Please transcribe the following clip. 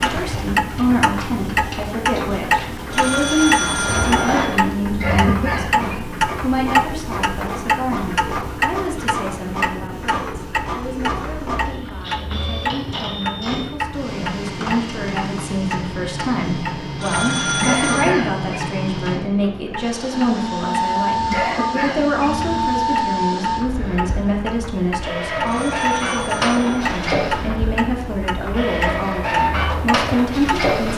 First in the owner or tenant, I forget which, who lives in the house with an old woman named Miss Cole, whom I never saw but as a gardener. I was to say something about birds. There was an observant God in which I didn't tell him the wonderful story of the strange bird I had seen for the first time. Well, I could write about that strange bird and make it just as wonderful as I liked. But there were also Presbyterians, Lutherans, and Methodist ministers, all the churches of the Roman Mission, and he may have flirted a little with all of them. Most contemptible